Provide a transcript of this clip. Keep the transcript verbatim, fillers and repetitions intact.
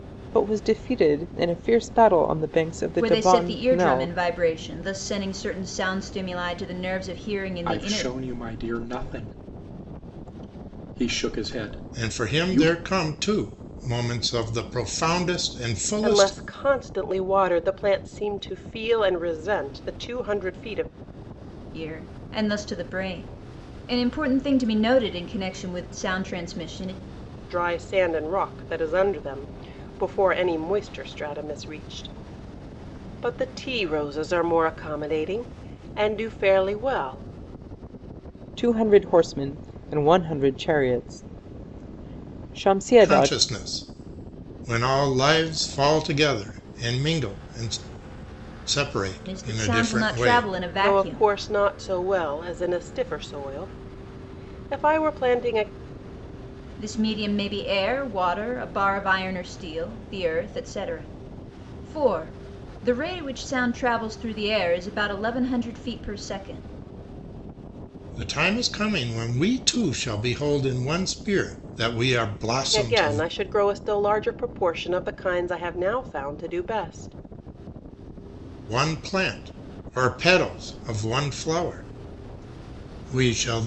but was defeated in a fierce battle on the banks of the Devon Canal. Where they set the eardrum in vibration, thus sending certain sound stimuli to the nerves of hearing in the I've inner... I've shown you, my dear, nothing. He shook his head. And for him you... there come, too, moments of the profoundest and fullest... Unless constantly watered, the plant seemed to feel and resent the two hundred feet of... ear, and thus to the brain. An important thing to be noted in connection with sound transmission... dry sand and rock that is under them, before any moisture stratum is reached. But the tea roses are more accommodating, and do fairly well. Two hundred horsemen and one hundred chariots. Shamsi Adad... Consciousness, when all lives fall together and mingle and separate in a different way. Not travel in a vacuum. Though of course not so well as in a stiffer soil. If I were planting a... This medium may be air, water, a bar of iron or steel, the earth, et cetera. Four, the rate at which sound travels through the air is about eleven hundred feet per second. The time is coming when we too shall behold in one spirit that we are blossomed. Again, to... I should grow a still larger proportion of the kinds I have now found to do best. One plant, or petals of one flower. We shall